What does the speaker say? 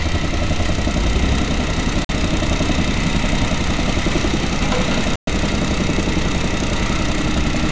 (no speech)